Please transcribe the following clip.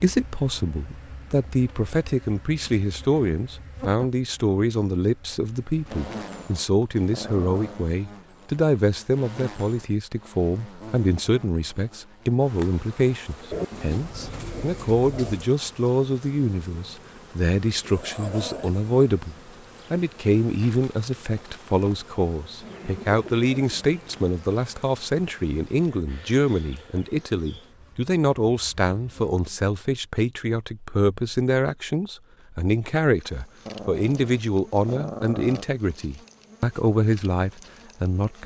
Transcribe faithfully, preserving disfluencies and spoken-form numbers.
Is it possible that the prophetic and priestly historians found these stories on the lips of the people, and sought in this heroic way to divest them of their polytheistic form and, in certain respects, immoral implications? Hence, in accord with the just laws of the universe, their destruction was unavoidable, and it came even as effect follows cause. Pick out the leading statesmen of the last half-century in England, Germany, and Italy. Do they not all stand for unselfish, patriotic purpose in their actions, and in character for individual honor and integrity? Back over his life and not